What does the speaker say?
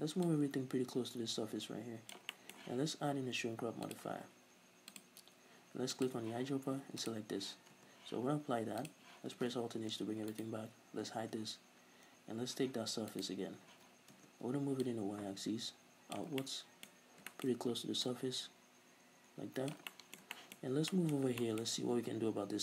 Let's move everything pretty close to the surface right here. And let's add in the shrink wrap modifier. Let's click on the eyedropper and select this. So we'll apply that. Let's press Alt and H to bring everything back. Let's hide this. And let's take that surface again. I want to move it in the y-axis outwards, pretty close to the surface, like that. And let's move over here. Let's see what we can do about this